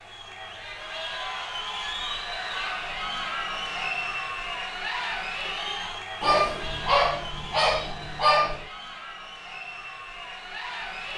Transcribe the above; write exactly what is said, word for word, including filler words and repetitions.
(no speech)